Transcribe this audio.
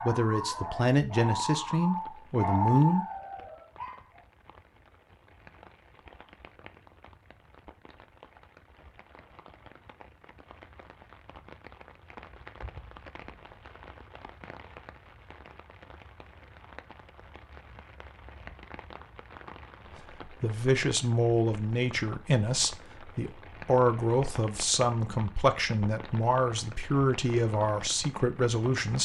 whether it's the planet Genesistrine or the moon. The vicious mole of nature in us, the o'ergrowth of some complexion that mars the purity of our secret resolutions,